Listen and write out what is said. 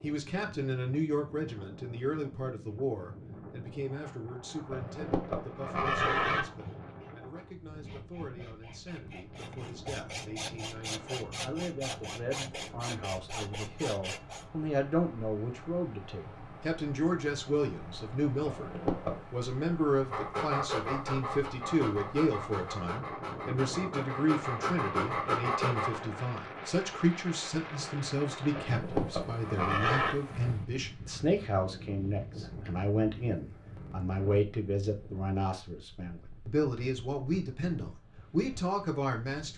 He was captain in a New York regiment in the early part of the war and became afterward superintendent of the Buffalo State Hospital and recognized authority on insanity before his death in 1894. I live at the red farmhouse over the hill, only I don't know which road to take. Captain George S. Williams of New Milford was a member of the class of 1852 at Yale for a time and received a degree from Trinity in 1855. Such creatures sentenced themselves to be captives by their lack of ambition. Snake House came next, and I went in on my way to visit the rhinoceros family. Ability is what we depend on. We talk of our master